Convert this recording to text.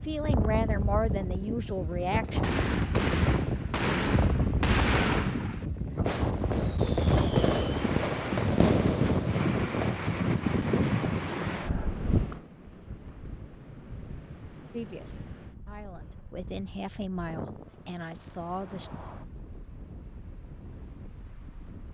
feeling rather more than the usual reactions. Previous island within half a mile, and I saw the